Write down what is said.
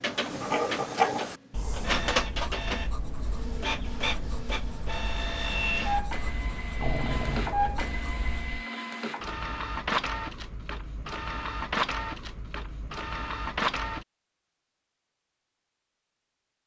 (no speech)